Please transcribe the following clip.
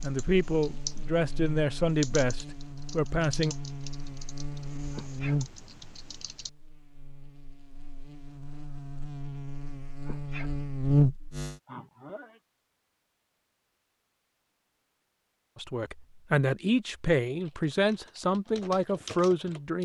and the people dressed in their Sunday best were passing. Work, and that each pane presents something like a frozen dream.